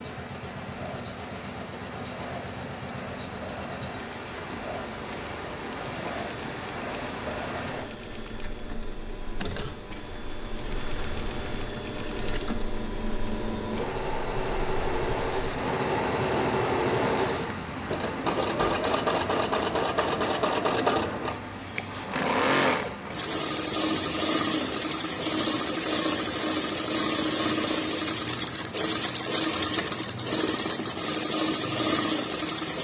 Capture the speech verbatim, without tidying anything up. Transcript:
(no speech)